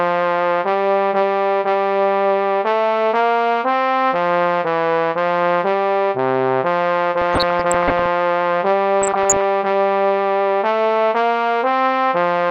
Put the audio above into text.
(no speech)